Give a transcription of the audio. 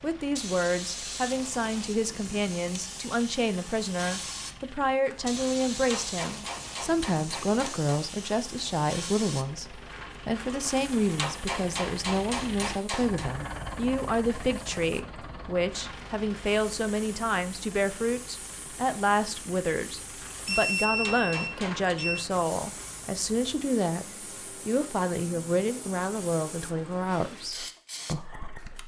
With these words, having signed to his companions to unchain the prisoner, the prior tenderly embraced him. Sometimes grown-up girls are just as shy as little ones, and for the same reasons, because there is no one who knows how to play with them. You are the fig tree, which, having failed so many times to bear fruit, at last withers. But God alone can judge your soul. As soon as you do that, you will find that you have ridden around the world in 24 hours.